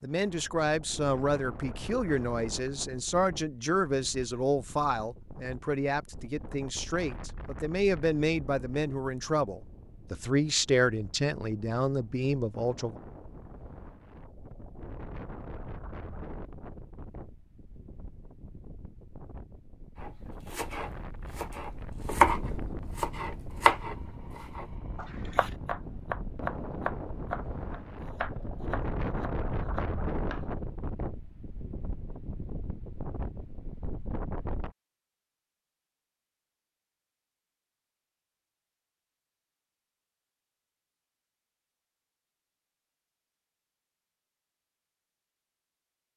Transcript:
The men described some rather peculiar noises, and Sergeant Jervis is an old file and pretty apt to get things straight, but they may have been made by the men who were in trouble. The three stared intently down the beam of ultra.